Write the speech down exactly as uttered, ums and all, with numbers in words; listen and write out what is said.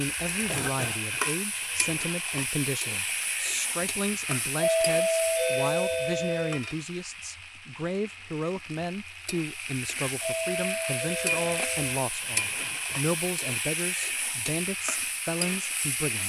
In every variety of age, sentiment, and condition. Striplings and blanched heads, wild, visionary enthusiasts, grave, heroic men who, in the struggle for freedom, have ventured all and lost all. Nobles and beggars, bandits, felons, and brigands.